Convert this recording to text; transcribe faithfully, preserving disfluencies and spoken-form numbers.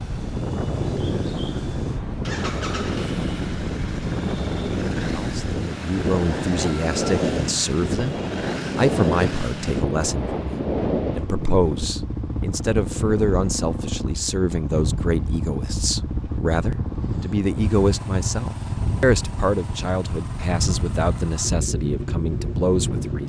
You grow enthusiastic and serve them? I, for my part, take a lesson from you and propose, instead of further unselfishly serving those great egoists, rather, to be the egoist myself. The rarest part of childhood passes without the necessity of coming to blows with reason.